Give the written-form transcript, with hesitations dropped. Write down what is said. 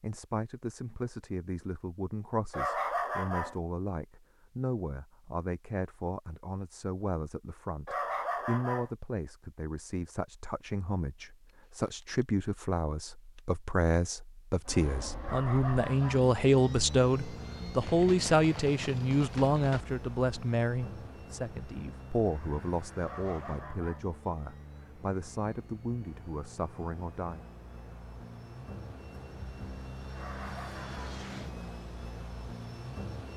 In spite of the simplicity of these little wooden crosses, almost all alike, nowhere are they cared for and honoured so well as at the front. In no other place could they receive such touching homage, such tribute of flowers, of prayers, of tears. On whom the angel hail bestowed, the holy salutation used long after to blessed Mary, second Eve. Poor who have lost their all by pillage or fire, by the side of the wounded who are suffering or dying.